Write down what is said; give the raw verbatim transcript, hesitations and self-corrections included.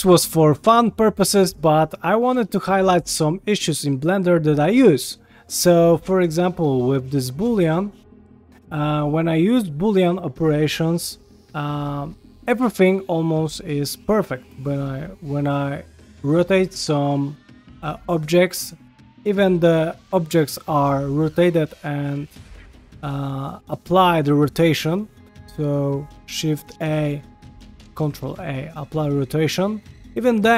This was for fun purposes, but I wanted to highlight some issues in Blender that I use. So for example, with this boolean, uh, when I use boolean operations, uh, everything almost is perfect. When I when I rotate some uh, objects, even the objects are rotated and uh, apply the rotation. So Shift A, Control A, apply rotation. Even then